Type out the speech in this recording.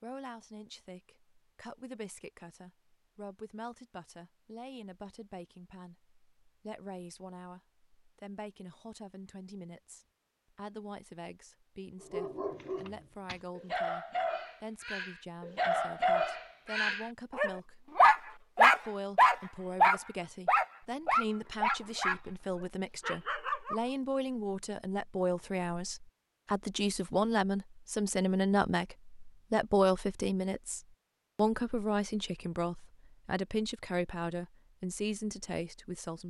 Roll out an inch thick, cut with a biscuit cutter, rub with melted butter, lay in a buttered baking pan. Let raise 1 hour, then bake in a hot oven 20 minutes. Add the whites of eggs, beaten stiff, and let fry a golden colour. Then spread with jam and serve hot. Then add 1 cup of milk, let boil and pour over the spaghetti. Then clean the pouch of the sheep and fill with the mixture. Lay in boiling water and let boil 3 hours. Add the juice of 1 lemon, some cinnamon and nutmeg. Let boil 15 minutes. 1 cup of rice in chicken broth. Add a pinch of curry powder and season to taste with salt and